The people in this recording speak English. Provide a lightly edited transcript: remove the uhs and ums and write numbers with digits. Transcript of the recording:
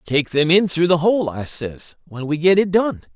Take them in through the hole, I says, when we get it done.